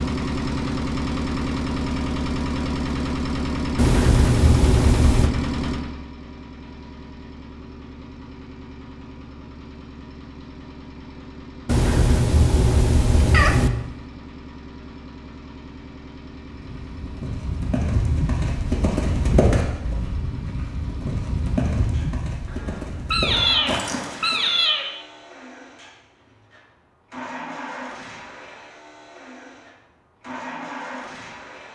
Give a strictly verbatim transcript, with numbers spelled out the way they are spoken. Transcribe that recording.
(no speech)